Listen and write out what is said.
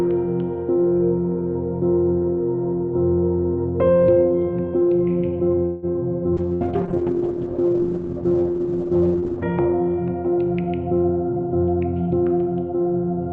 (no speech)